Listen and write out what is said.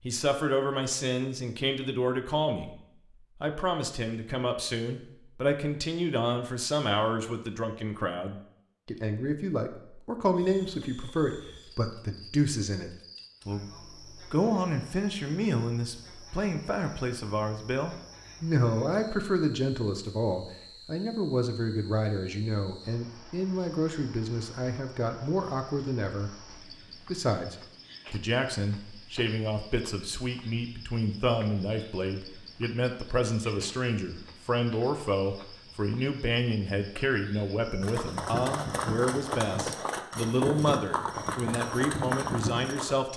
He suffered over my sins and came to the door to call me. I promised him to come up soon, but I continued on for some hours with the drunken crowd. Get angry if you like, or call me names if you prefer it, but the deuce is in it. Well, go on and finish your meal in this plain fireplace of ours, Bill. No, I prefer the gentlest of all. I never was a very good rider, as you know, and in my grocery business I have got more awkward than ever. Besides, to Jackson, shaving off bits of sweet meat between thumb and knife blade, it meant the presence of a stranger, friend or foe, for he knew Banyan had carried no weapon with him. Ah, where was Bess, the little mother, who in that brief moment resigned herself